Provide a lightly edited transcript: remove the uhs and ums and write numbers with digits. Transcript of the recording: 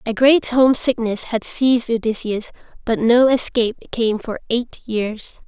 A great homesickness had seized Odysseus, but no escape came for 8 years.